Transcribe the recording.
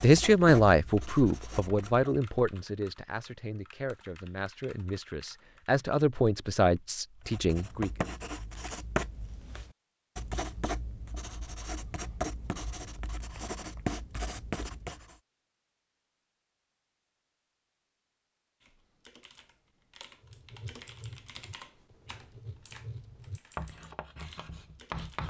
The history of my life will prove of what vital importance it is to ascertain the character of the master and mistress as to other points besides teaching Greek.